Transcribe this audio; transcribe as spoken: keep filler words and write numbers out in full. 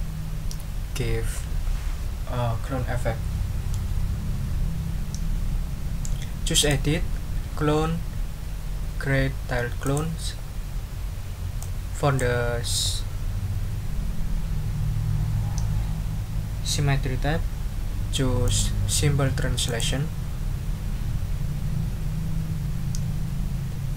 give uh, clone effect. Choose edit, clone, create tile clones. For the symmetry type, choose symbol translation.